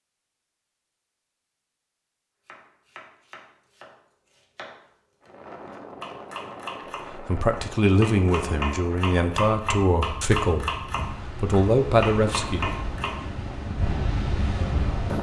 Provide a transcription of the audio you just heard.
and practically living with him during the entire tour. Fickle. But although Paderewski